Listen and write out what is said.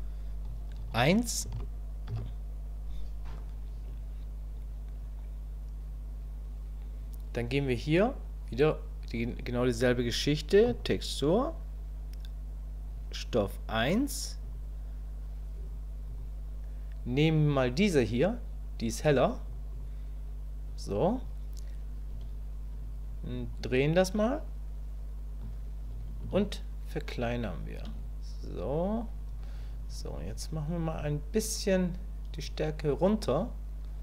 1. Dann gehen wir hier wieder genau dieselbe Geschichte. Textur. Stoff 1. Nehmen wir mal diese hier. Die ist heller. So. Und drehen das mal. Und verkleinern wir. So. So, jetzt machen wir mal ein bisschen die Stärke runter.